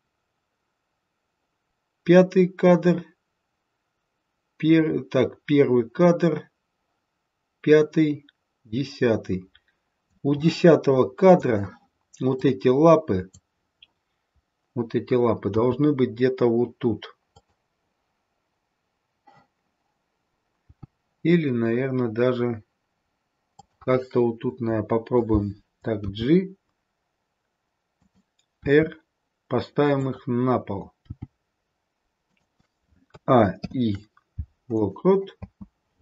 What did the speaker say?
5-й кадр. Первый кадр. 5-й, 10-й. У 10-го кадра вот эти лапы должны быть где-то вот тут. Или, наверное, даже как-то вот тут, наверное, попробуем. Так, G, R, поставим их на пол. А, И, локрот.